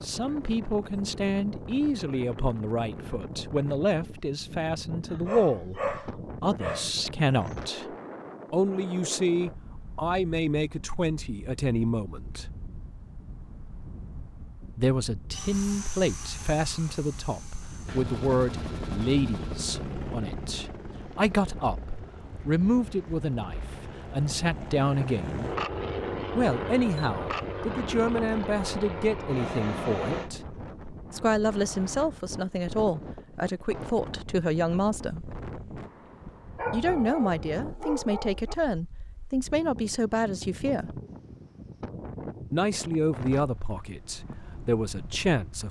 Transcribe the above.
Some people can stand easily upon the right foot when the left is fastened to the wall. Others cannot. Only, you see, I may make a 20 at any moment. There was a tin plate fastened to the top with the word "Ladies" on it. I got up, removed it with a knife, and sat down again. Well, anyhow, did the German ambassador get anything for it? Squire Lovelace himself was nothing at all, at a quick thought to her young master. You don't know, my dear. Things may take a turn. Things may not be so bad as you fear. Nicely over the other pocket, there was a chance of